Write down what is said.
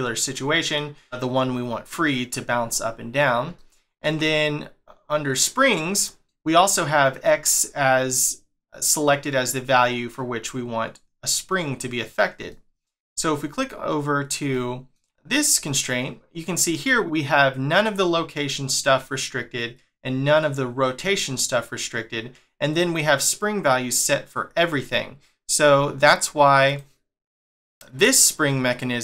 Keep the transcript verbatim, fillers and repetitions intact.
situation, the one we want free to bounce up and down. And then under springs, we also have X as selected as the value for which we want a spring to be affected. So if we click over to this constraint, you can see here we have none of the location stuff restricted and none of the rotation stuff restricted. And then we have spring values set for everything. So that's why this spring mechanism